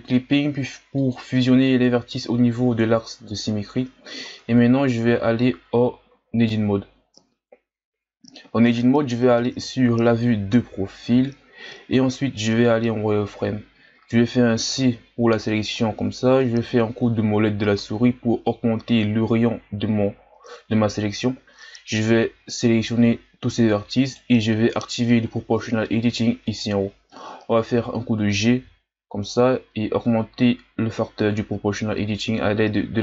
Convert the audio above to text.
clipping pour fusionner les vertices au niveau de l'axe de symétrie. Et maintenant je vais aller en Edit Mode. En Edit Mode, je vais aller sur la vue de profil et ensuite je vais aller en wireframe. Je vais faire un C pour la sélection comme ça. Je vais faire un coup de molette de la souris pour augmenter le rayon de ma sélection. Je vais sélectionner tous ces vertices et je vais activer le Proportional Editing ici en haut. On va faire un coup de G comme ça et augmenter le facteur du Proportional Editing à l'aide de